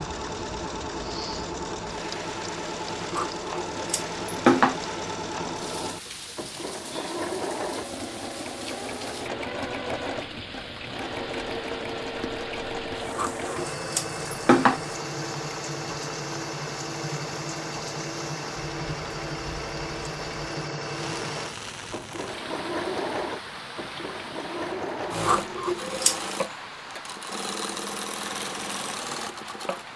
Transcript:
(no speech)